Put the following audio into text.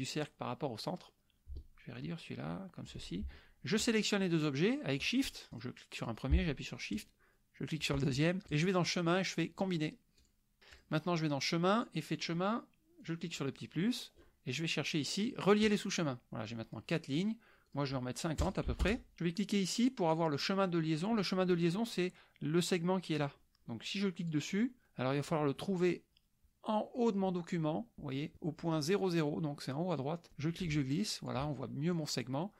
du cercle par rapport au centre. Je vais réduire celui-là, comme ceci. Je sélectionne les deux objets avec Shift. Donc je clique sur un premier, j'appuie sur Shift. Je clique sur le deuxième. Et je vais dans chemin et je fais combiner. Maintenant je vais dans chemin, effet de chemin. Je clique sur le petit plus. Et je vais chercher ici, relier les sous-chemins. Voilà, j'ai maintenant 4 lignes. Moi je vais en mettre 50 à peu près. Je vais cliquer ici pour avoir le chemin de liaison. Le chemin de liaison c'est le segment qui est là. Donc si je clique dessus, alors il va falloir le trouver en haut de mon document, vous voyez, au point 00, donc c'est en haut à droite. Je clique, je glisse, voilà, on voit mieux mon segment.